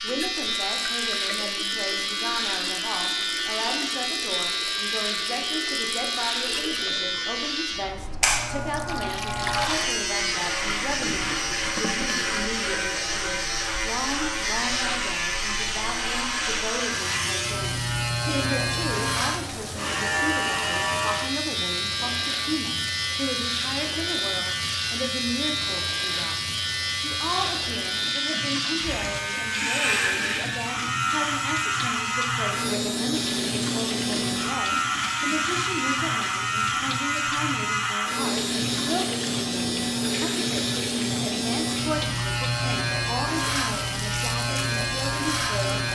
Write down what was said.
When the princess, her women, and the slaves were gone out of the hall, Aladdin shut the door, and going directly to the dead body of the magician, opened his vest, took out the lamp, and quickly ran back and rubbing it. The genie immediately appeared. Long eyebrows, and devotedly devotedly hard. He appeared too, all the persons of the supermarket, talking of a woman called Fatima, who was retired from the world, and of the miracles she wrought. To all appearance, it had been temporarily and very lately that, having ascertained the place where the limousine was holding women was, the magician moved to enter, and finding the time waiting for her heart, filled with shame, comforted Fatima, advanced towards her, proclaimed that all this hour and the Sabbath, and the building of prayer